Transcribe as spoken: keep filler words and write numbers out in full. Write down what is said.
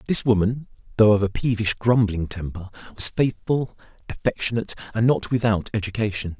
This woman, though of a peevish, grumbling temper, was faithful, affectionate, and not without education.